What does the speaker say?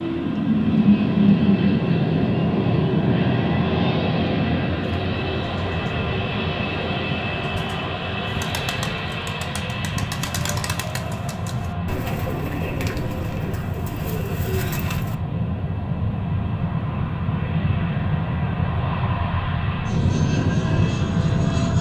(no speech)